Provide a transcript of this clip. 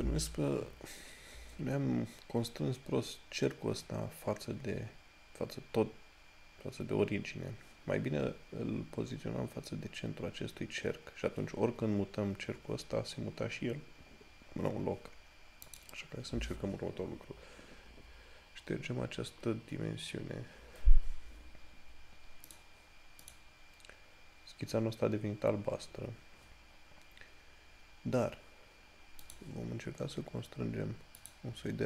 Mi-am constrâns prost cercul ăsta față de origine. Mai bine îl poziționam față de centrul acestui cerc și atunci oricând mutăm cercul ăsta, se muta și el la un loc. Așa că să încercăm următorul lucru. Ștergem această dimensiune. Schița noastră a devenit albastră. Dar vom încerca să constrângem un soi de